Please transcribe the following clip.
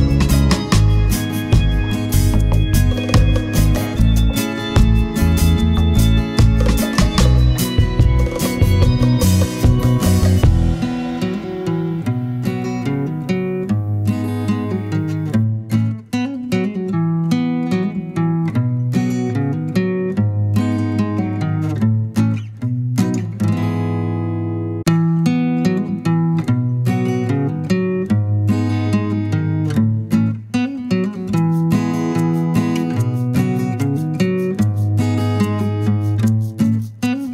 (no speech)